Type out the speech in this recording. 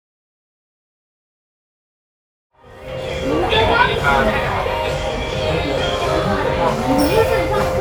(no speech)